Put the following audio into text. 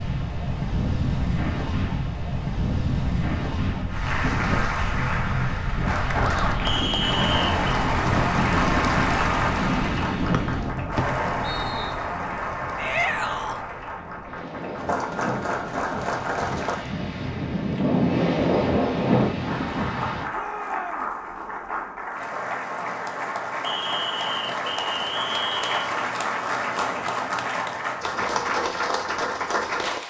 (no speech)